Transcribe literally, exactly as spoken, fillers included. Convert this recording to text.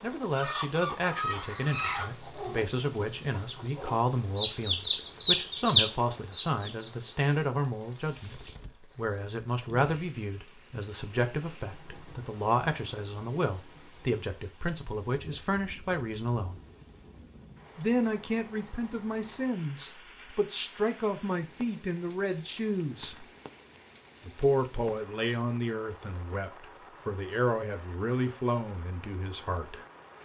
Nevertheless, he does actually take an interest in it, the basis of which in us we call the moral feeling, which some have falsely assigned as the standard of our moral judgment, whereas it must rather be viewed as the subjective effect that the law exercises on the will, the objective principle of which is furnished by reason alone. Then I can't repent of my sins, but strike off my feet in the red shoes. The poor poet lay on the earth and wept, for the arrow had really flown into his heart.